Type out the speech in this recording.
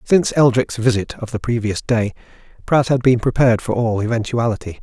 Since Eldric's visit of the previous day, Pratt had been prepared for all eventuality.